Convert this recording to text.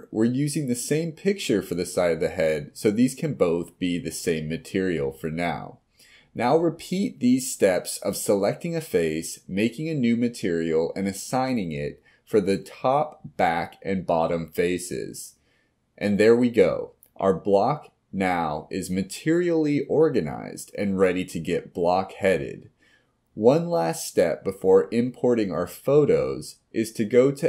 we're using the same picture for the side of the head, so these can both be the same material for now. Now repeat these steps of selecting a face, making a new material, and assigning it for the top, back, and bottom faces. And there we go. Our block now is materially organized and ready to get block-headed. One last step before importing our photos is to go to